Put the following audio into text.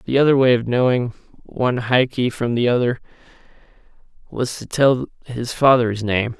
The other way of knowing one high key from the other was to tell his father's name.